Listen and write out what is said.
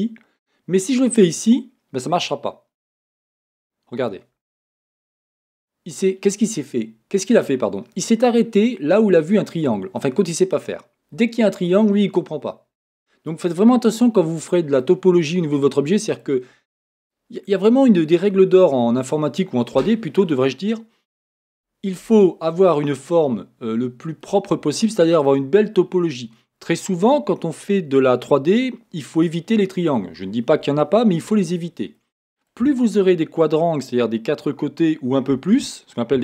Mais si je le fais ici, ben ça ne marchera pas. Regardez. Qu'est-ce qu'il s'est fait? Qu'est-ce qu'il a fait, pardon? Il s'est arrêté là où il a vu un triangle. Enfin, quand il ne sait pas faire. Dès qu'il y a un triangle, lui, il ne comprend pas. Donc faites vraiment attention quand vous ferez de la topologie au niveau de votre objet. C'est-à-dire que il y a vraiment des règles d'or en informatique ou en 3D, plutôt, devrais-je dire. Il faut avoir une forme le plus propre possible, c'est-à-dire avoir une belle topologie. Très souvent, quand on fait de la 3D, il faut éviter les triangles. Je ne dis pas qu'il n'y en a pas, mais il faut les éviter. Plus vous aurez des quadrangles, c'est-à-dire des 4 côtés ou un peu plus, ce qu'on appelle